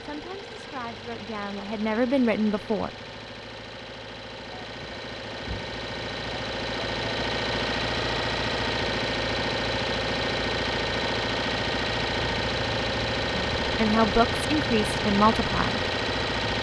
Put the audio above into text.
Sometimes the scribes wrote down what had never been written before. And how books increased and multiplied.